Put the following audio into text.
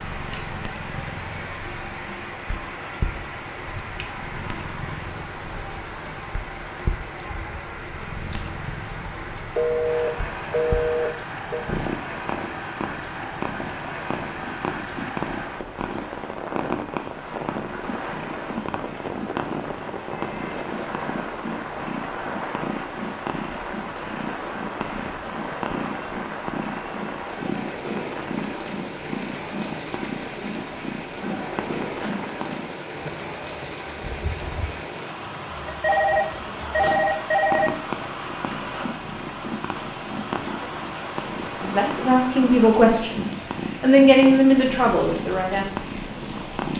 That of asking people questions, and then getting them into trouble is the right answer.